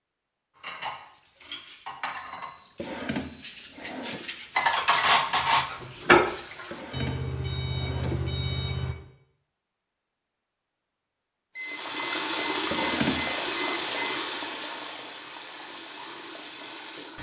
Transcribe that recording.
(no speech)